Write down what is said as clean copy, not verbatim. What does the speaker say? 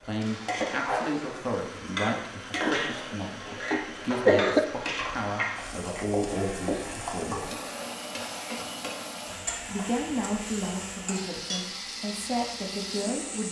Claim absolute authority, right, and precious commodity, gives me despotic power over all authors before me. Began now to laugh a bit and said that the girl would